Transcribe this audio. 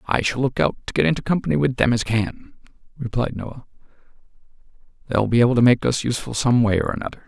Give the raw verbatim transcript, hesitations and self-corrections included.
"I shall look out to get into company with them as can," replied Noah. "They'll be able to make us useful some way or another."